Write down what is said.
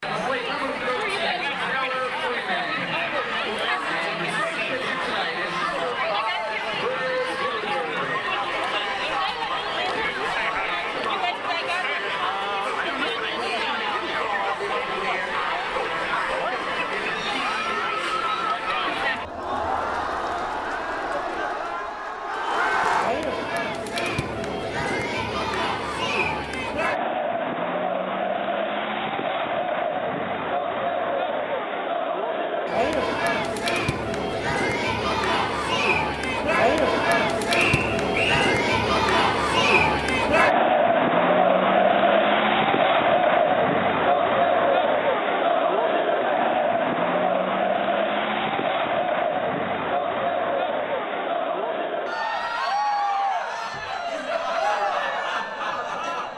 (no speech)